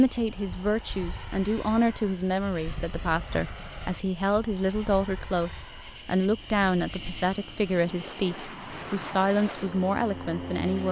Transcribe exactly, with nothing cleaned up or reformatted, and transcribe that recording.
imitate his virtues and do honour to his memory," said the pastor, as he held his little daughter close, and looked down at the pathetic figure at his feet, whose silence was more eloquent than any words.